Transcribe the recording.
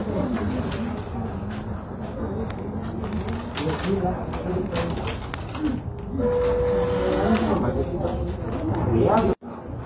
(no speech)